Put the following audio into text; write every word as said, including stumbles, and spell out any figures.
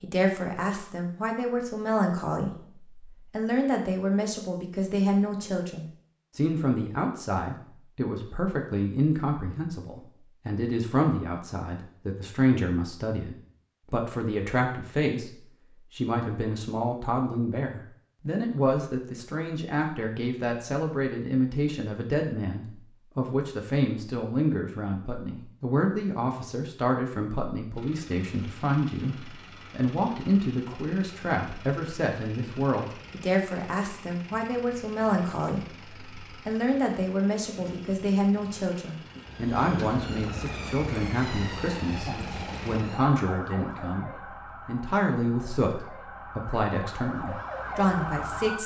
He therefore asked them why they were so melancholy, and learned that they were miserable because they had no children. Seen from the outside, it was perfectly incomprehensible, and it is from the outside that the stranger must study it. But for the attractive face, she might have been a small toddling bear. Then it was that the strange actor gave that celebrated imitation of a dead man, of which the fame still lingers round Putney. The worthy officer started from Putney police station to find you, and walked into the queerest trap ever set in this world. He therefore asked them why they were so melancholy, and learned that they were miserable because they had no children. And I once made six children happy at Christmas, when the conjurer didn't come, entirely with soot applied externally. Drawn by six